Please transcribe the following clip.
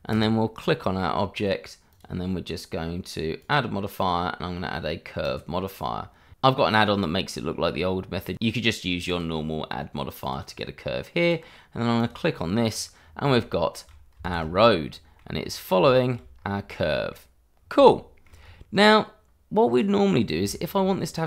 and then we'll click on our object, and then we're just going to add a modifier, and I'm going to add a curve modifier. I've got an add-on that makes it look like the old method. You could just use your normal add modifier to get a curve here, and then I'm going to click on this, and we've got our road, and it's following our curve. Cool. Now, what we'd normally do is, if I want this to have